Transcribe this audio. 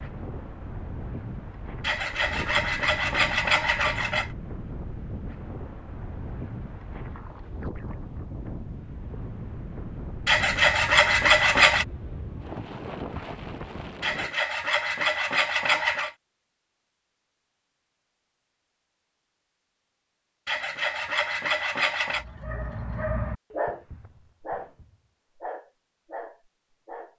(no speech)